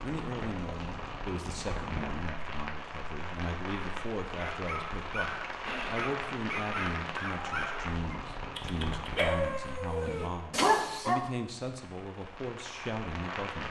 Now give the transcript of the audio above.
In the early morning, it was the second morning after my recovery, and I believe the fourth after I was picked up. I woke through an avenue of tumultuous dreams of violence and howling lies, and became sensible of a horse shouting above me.